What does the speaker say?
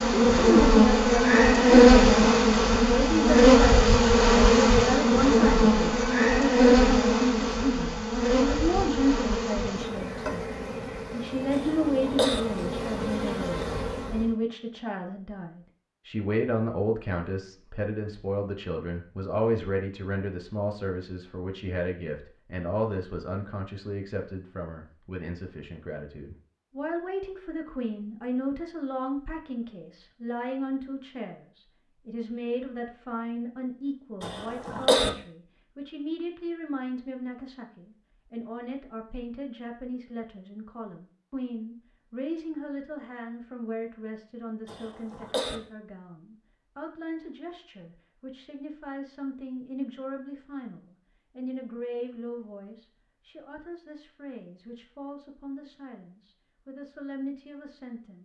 The child had died. She waited on the old countess, petted and spoiled the children, was always ready to render the small services for which she had a gift, and all this was unconsciously accepted from her with insufficient gratitude. While waiting for the queen, I noticed a long packing case lying on 2 chairs. It is made of that fine, unequal white carpentry which immediately reminds me of Nagasaki, and on it are painted Japanese letters in column. Queen, raising her little hand from where it rested on the silken texture of her gown, outlines a gesture which signifies something inexorably final, and in a grave, low voice, she utters this phrase which falls upon the silence with the solemnity of a sentence.